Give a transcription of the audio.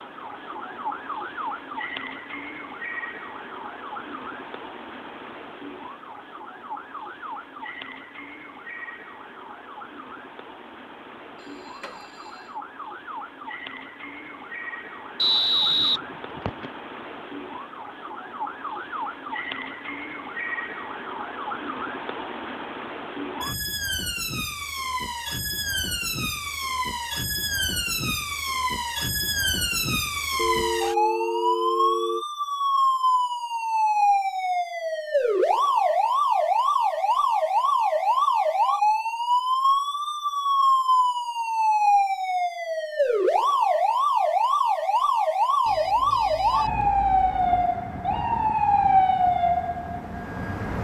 (no speech)